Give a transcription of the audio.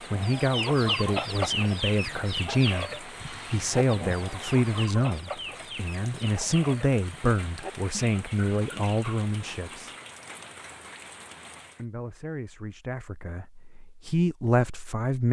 When he got word that it was in the Bay of Cartagena, he sailed there with a fleet of his own, and in a single day burned or sank nearly all the Roman ships. When Belisarius reached Africa, he left 5